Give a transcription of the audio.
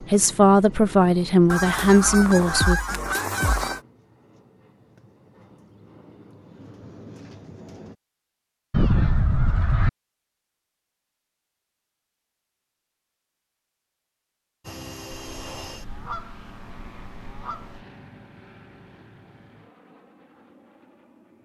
His father provided him with a handsome horse